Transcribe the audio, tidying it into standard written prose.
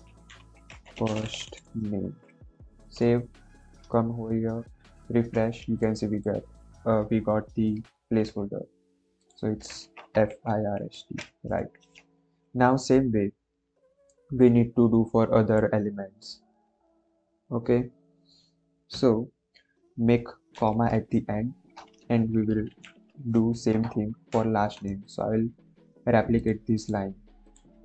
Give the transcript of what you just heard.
first name. Save, come over here, refresh. You can see we got the placeholder, so it's FIRST, right? Now same way we need to do for other elements. Okay, so make comma at the end, and we will do same thing for last name. So I will replicate this line.